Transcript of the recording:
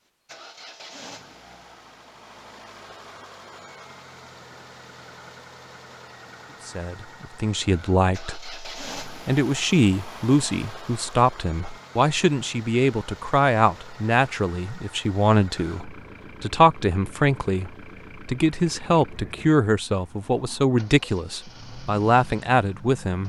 It said of things she had liked. And it was she, Lucy, who stopped him. Why shouldn't she be able to cry out naturally if she wanted to talk to him frankly, to get his help to cure herself of what was so ridiculous by laughing at it with him?